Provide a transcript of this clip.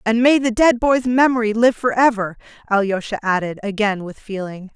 "And may the dead boy's memory live forever," Alyosha added, again with feeling.